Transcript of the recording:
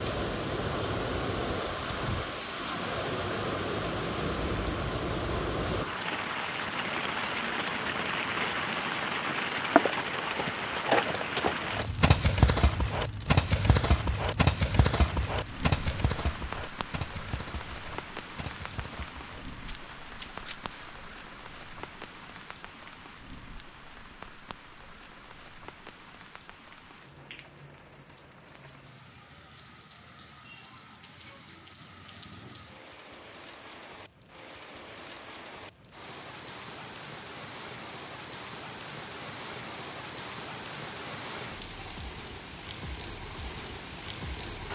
(no speech)